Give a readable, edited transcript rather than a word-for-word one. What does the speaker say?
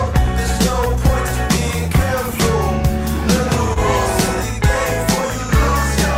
(no speech)